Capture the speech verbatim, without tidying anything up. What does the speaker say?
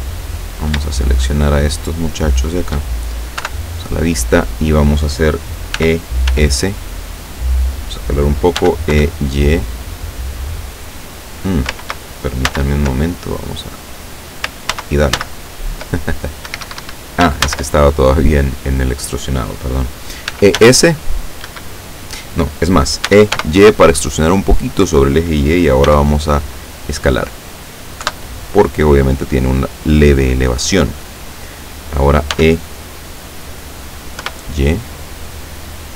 Vamos a seleccionar a estos muchachos de acá, vamos a la vista y vamos a hacer E S, vamos a calar un poco, E Y. Hmm, permítanme un momento, vamos a y dale. Ah, es que estaba todavía en, en el extrusionado, perdón. E S, no, es más, E Y para extrusionar un poquito sobre el eje Y, y ahora vamos a escalar, porque obviamente tiene una leve elevación. Ahora E Y,